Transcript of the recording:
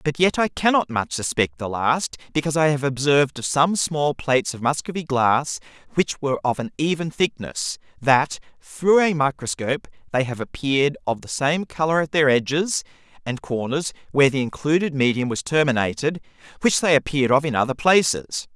But yet I cannot much suspect the last, because I have observed some small plates of Muscovy glass, which were of an even thickness, that, through a microscope, they have appeared of the same colour at their edges and corners where the included medium was terminated, which they appeared of in other places.